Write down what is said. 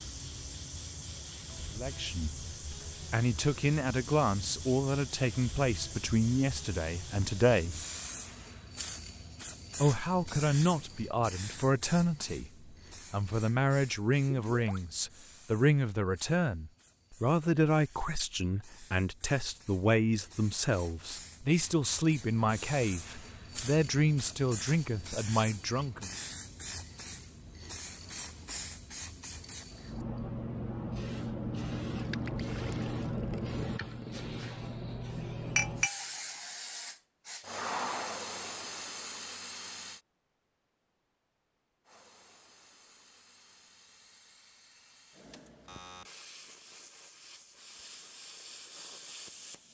election, and he took in at a glance all that had taken place between yesterday and today. Oh, how could I not be ardent for eternity, and for the marriage ring of rings, the ring of the return? Rather did I question and test the ways themselves. They still sleep in my cave, their dream still drinketh at my drunken.